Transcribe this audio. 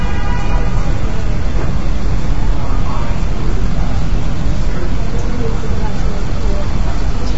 (no speech)